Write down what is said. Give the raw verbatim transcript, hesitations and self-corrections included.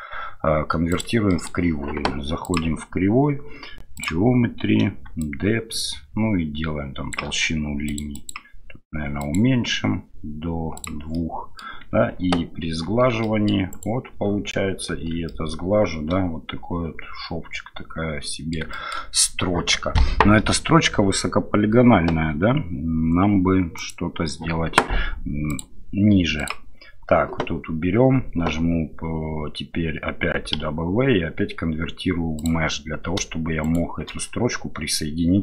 конвертируем в кривую. Заходим в кривой, Geometry, Depth, ну и делаем там толщину линий. Тут, наверное, уменьшим до двух. Да, и при сглаживании вот получается, и это сглажу, да, вот такой вот шовчик, такая себе строчка. Но эта строчка высокополигональная, да, нам бы что-то сделать ниже. Так, тут уберем, нажму теперь опять дабл ю и опять конвертирую в Mesh, для того, чтобы я мог эту строчку присоединить